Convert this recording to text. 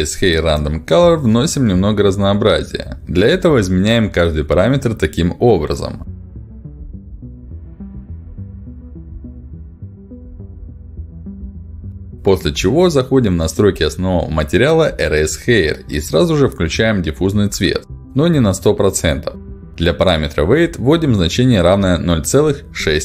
Из Hey Random Color вносим немного разнообразия. Для этого изменяем каждый параметр таким образом. После чего заходим в настройки основного материала Erase Hair и сразу же включаем диффузный цвет, но не на 100%. Для параметра Weight вводим значение равное 0,6.